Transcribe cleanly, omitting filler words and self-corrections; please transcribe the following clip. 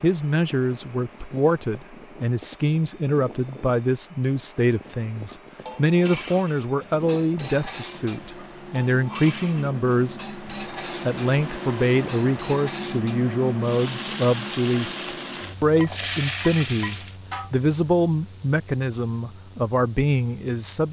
his measures were thwarted and his schemes interrupted by this new state of things. Many of the foreigners were utterly destitute, and their increasing numbers at length forbade a recourse to the usual modes of relief. Embrace infinity. The visible mechanism of our being is